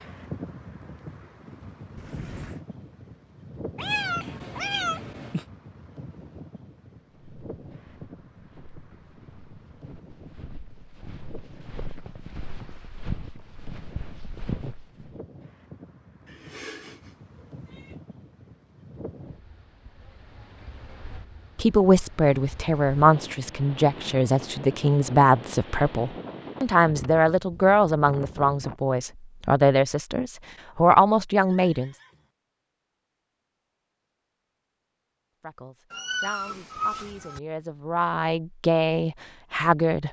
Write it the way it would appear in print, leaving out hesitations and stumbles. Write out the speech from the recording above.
People whispered with terror monstrous conjectures as to the king's baths of purple. Sometimes there are little girls among the throngs of boys. Are they their sisters, who are almost young maidens? Freckles, brown with poppies and ears of rye, gay, haggard,